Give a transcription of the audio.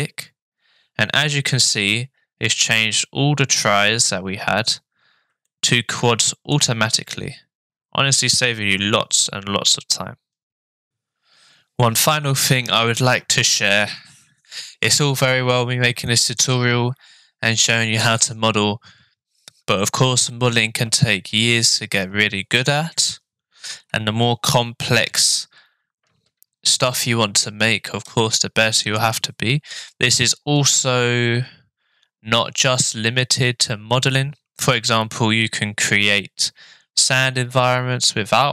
And as you can see, it's changed all the tries that we had to quads automatically. Honestly, saving you lots and lots of time. One final thing I would like to share. It's all very well me making this tutorial and showing you how to model, but of course modeling can take years to get really good at, and the more complex stuff you want to make, of course, the better you'll have to be. This is also not just limited to modeling. For example, you can create sand environments without